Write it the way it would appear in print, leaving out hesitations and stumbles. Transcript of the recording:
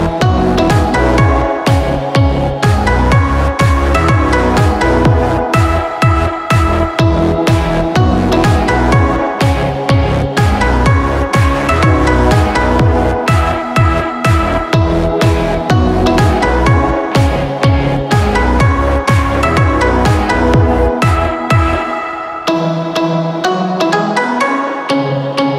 (no speech)